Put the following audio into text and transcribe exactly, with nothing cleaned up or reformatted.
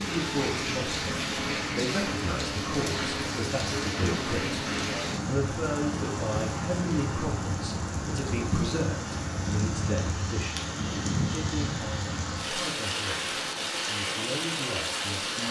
These words Chester, they recognise the cause as that of the real print, and affirmed that by heavenly providence it had been preserved in its then condition. It would have high ventilation, and its low light was